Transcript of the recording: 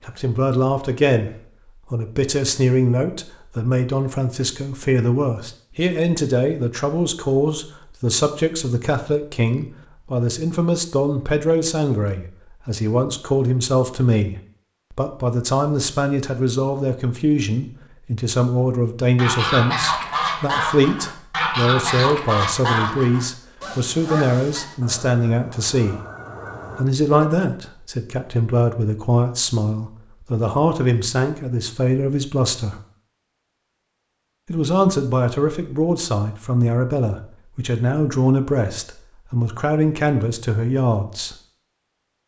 Captain Blood laughed again, on a bitter, sneering note that made Don Francisco fear the worst. Here end today the troubles caused to the subjects of the Catholic King by this infamous Don Pedro Sangre, as he once called himself to me. But by the time the Spaniards had resolved their confusion into some order of dangerous offence, that fleet, well sailed by a southerly breeze, was through the Narrows and standing out to sea. "And is it like that?" said Captain Blood with a quiet smile, though the heart of him sank at this failure of his bluster. It was answered by a terrific broadside from the Arabella, which had now drawn abreast, and was crowding canvas to her yards.